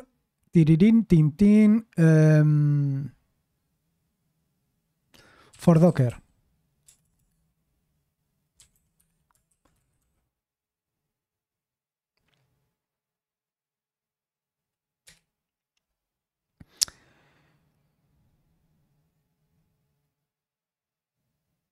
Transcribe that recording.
Tirirín, tintín. For Docker.